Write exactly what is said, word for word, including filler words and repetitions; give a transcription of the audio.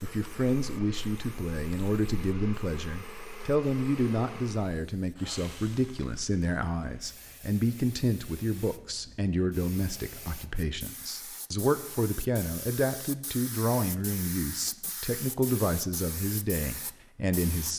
If your friends wish you to play in order to give them pleasure, tell them you do not desire to make yourself ridiculous in their eyes, and be content with your books and your domestic occupations. His work for the piano adapted to drawing room use, technical devices of his day, and in his